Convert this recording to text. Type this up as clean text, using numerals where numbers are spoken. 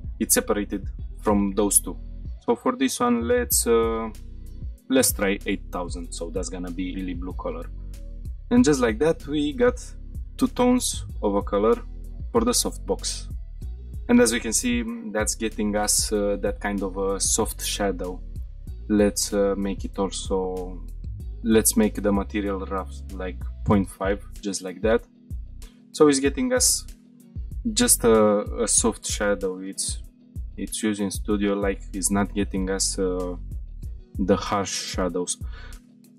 it's separated from those two. So for this one, let's try 8000. So that's gonna be really blue color. And just like that, we got 2 tones of a color for the softbox. And as we can see, that's getting us that kind of a soft shadow. Let's make it also, let's make the material rough like 0.5, just like that. So it's getting us just a soft shadow. It's using Studio, like it's not getting us the harsh shadows.